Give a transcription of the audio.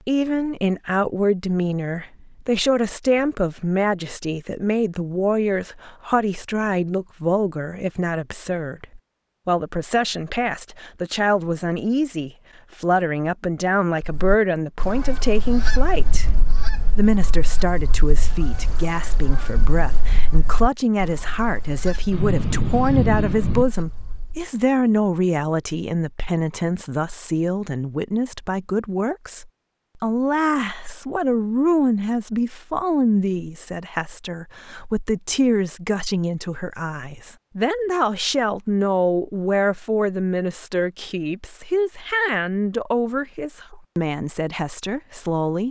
Even in outward demeanor, they showed a stamp of majesty that made the warrior's haughty stride look vulgar, if not absurd. While the procession passed, the child was uneasy, fluttering up and down like a bird on the point of taking flight. The minister started to his feet, gasping for breath, and clutching at his heart as if he would have torn it out of his bosom. Is there no reality in the penitence thus sealed and witnessed by good works? "Alas, what a ruin has befallen thee," said Hester, with the tears gushing into her eyes. "Then thou shalt know wherefore the minister keeps his hand over his man," said Hester, slowly.